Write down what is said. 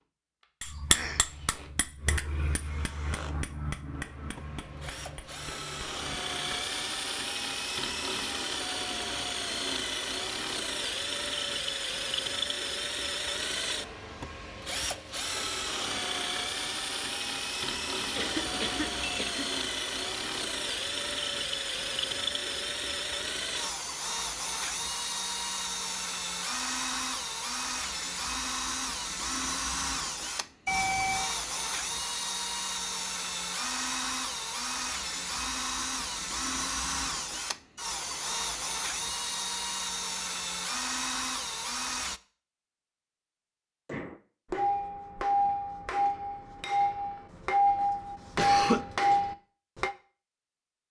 (no speech)